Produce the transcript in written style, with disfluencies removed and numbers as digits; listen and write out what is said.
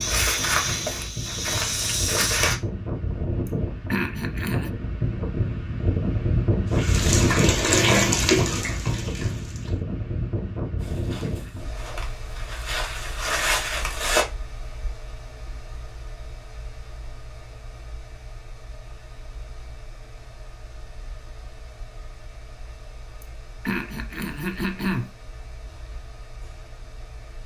(no speech)